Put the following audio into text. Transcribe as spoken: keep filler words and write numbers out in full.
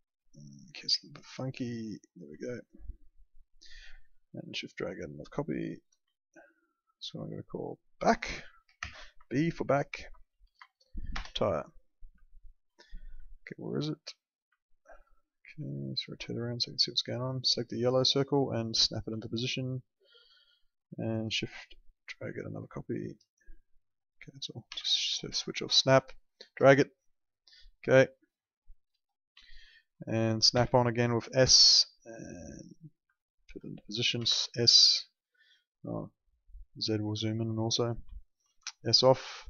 Okay, it's a little bit funky. There we go. And shift drag out another copy. So I'm going to call back. B for back. Tire. Okay, where is it? Okay, let's rotate around so I can see what's going on. Select the yellow circle and snap it into position. And shift drag out another copy. Okay, that's all. Just switch off snap. Drag it. Okay. And snap on again with S. And put it into positions. S. Oh, Z will zoom in and also. S off.